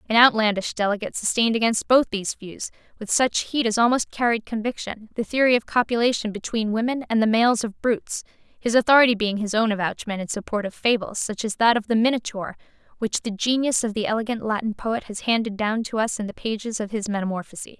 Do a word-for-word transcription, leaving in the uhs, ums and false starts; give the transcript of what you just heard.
An outlandish delegate sustained against both these views, with such heat as almost carried conviction, the theory of copulation between women and the males of brutes, his authority being his own avouchment in support of fables, such as that of the Minotaur, which the genius of the elegant Latin poet has handed down to us in the pages of his Metamorphoses.